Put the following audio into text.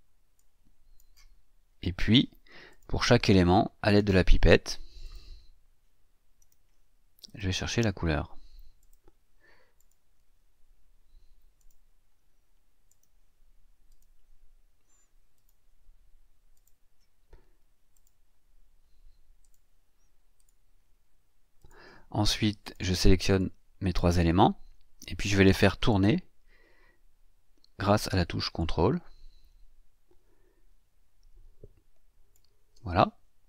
Et puis, pour chaque élément, à l'aide de la pipette, je vais chercher la couleur. Ensuite, je sélectionne mes 3 éléments et puis je vais les faire tourner grâce à la touche CTRL. Voilà.